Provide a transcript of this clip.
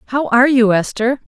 How are you, Esther?